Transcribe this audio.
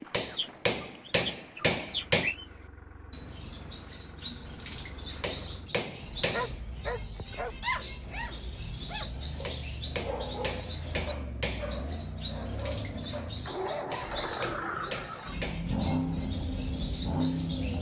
(no speech)